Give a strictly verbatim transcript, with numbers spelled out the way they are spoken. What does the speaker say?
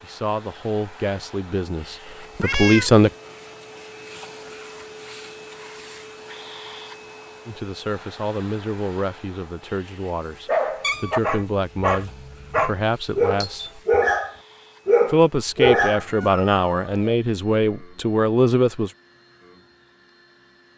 He saw the whole ghastly business. The police on the to the surface all the miserable refuse of the turgid waters, the dripping black mud. Perhaps at last Philip escaped after about an hour, and made his way to where Elizabeth was